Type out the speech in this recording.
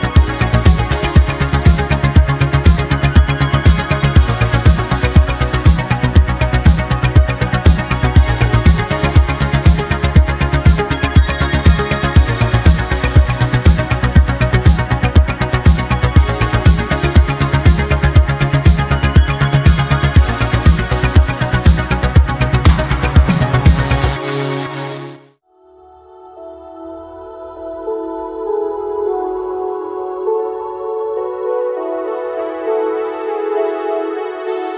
(no speech)